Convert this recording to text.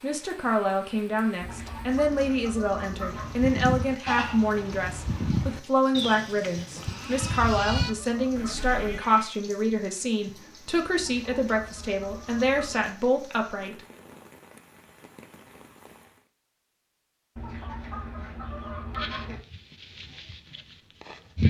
Mr. Carlyle came down next, and then Lady Isabel entered, in an elegant half-mourning dress, with flowing black ribbons. Miss Carlyle, descending in the startling costume the reader has seen, took her seat at the breakfast table, and there sat bolt upright.